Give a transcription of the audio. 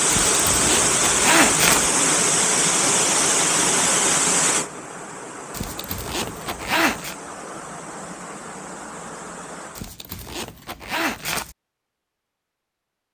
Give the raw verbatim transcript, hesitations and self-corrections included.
(no speech)